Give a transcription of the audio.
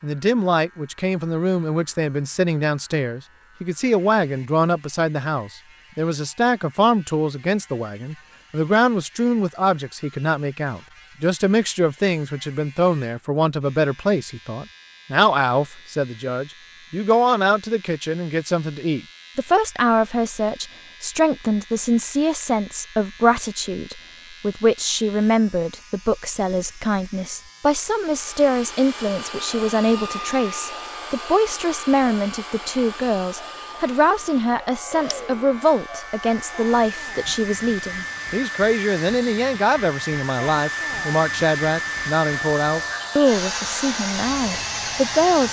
In the dim light which came from the room in which they had been sitting downstairs, he could see a wagon drawn up beside the house. There was a stack of farm tools against the wagon, and the ground was strewn with objects he could not make out. Just a mixture of things which had been thrown there for want of a better place, he thought. "Now, Alf," said the judge, "you go on out to the kitchen and get something to eat." The first hour of her search strengthened the sincere sense of gratitude with which she remembered the bookseller's kindness. By some mysterious influence which she was unable to trace, the boisterous merriment of the two girls had roused in her a sense of revolt against the life that she was leading. "He's crazier than any Yank I've ever seen in my life," remarked Shadrach, nodding toward Alf. "Oh, to see him now!" The girls